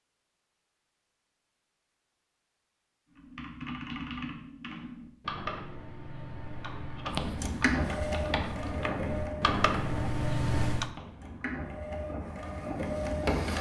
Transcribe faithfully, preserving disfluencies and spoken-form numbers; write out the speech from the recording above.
(no speech)